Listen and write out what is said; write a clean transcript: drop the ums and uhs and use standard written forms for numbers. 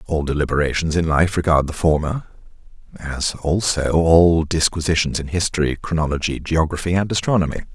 All deliberations in life regard the former, as also all disquisitions in history, chronology, geography, and astronomy.